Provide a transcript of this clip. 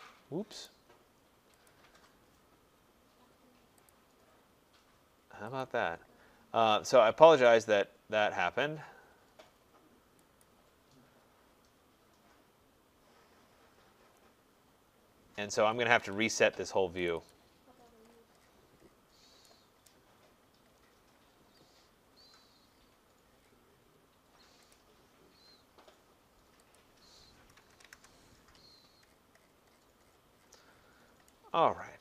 Whoops. How about that? So I apologize that that happened. And so I'm going to have to reset this whole view. All right.